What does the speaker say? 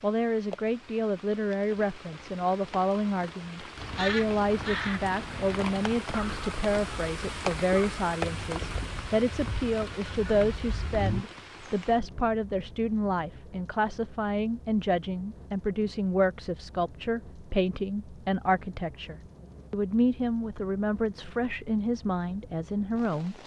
While there is a great deal of literary reference in all the following argument, I realize, looking back over many attempts to paraphrase it for various audiences, that its appeal is to those who spend the best part of their student life in classifying and judging and producing works of sculpture, painting, and architecture. They would meet him with the remembrance fresh in his mind, as in her own,